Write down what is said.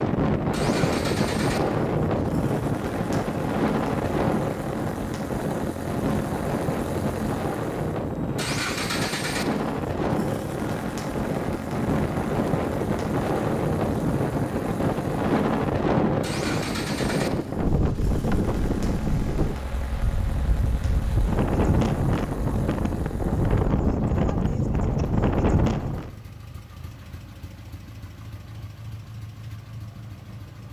(no speech)